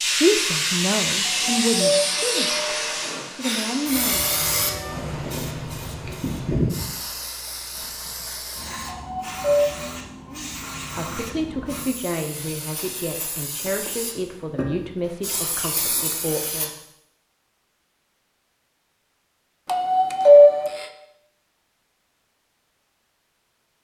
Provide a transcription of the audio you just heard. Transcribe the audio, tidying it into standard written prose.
She said no, and wouldn't do it. The man nodded. I quickly took it to Jane, who has it yet, and cherishes it for the mute message of comfort it brought her.